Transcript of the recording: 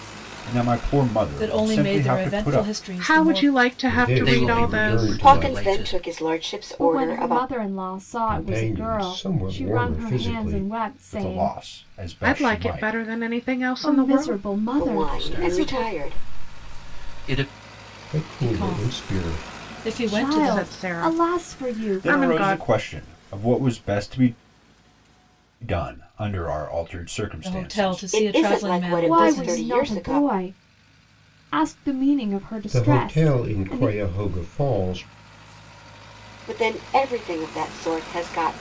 And now my poor mother that only made their eventful histories. How would you like to have to read all those? Hawkins then took his lordship's order when her mother-in-law saw it was a girl, she wrung her hands and wept, saying, I'd like it better than anything else in the world. Miserable mother. And retired. If he went to the Sarah. Alas for you. Then arose the question of what was best to be done under our altered circumstances. Hotel to see a traveling man. Why was not a boy? Ask the meaning of her distress. The hotel in Cuyahoga Falls. But then everything of that sort has got